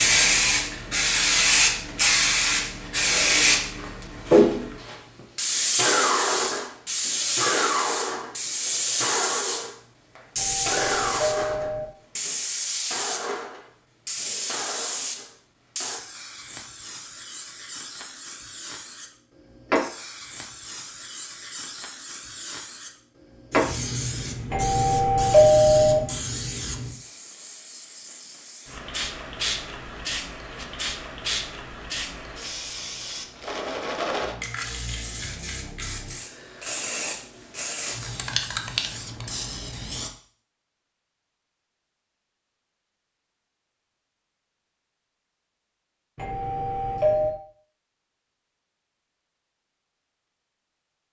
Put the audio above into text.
(no speech)